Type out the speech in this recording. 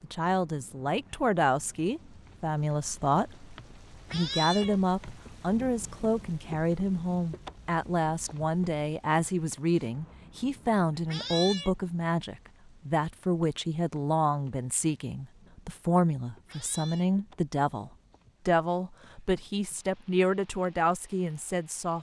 The child is like Twardowski, Famulus thought. He gathered him up under his cloak and carried him home. At last, one day, as he was reading, he found in an old book of magic that for which he had long been seeking, the formula for summoning the devil. Devil, but he stepped nearer to Twardowski and said softly,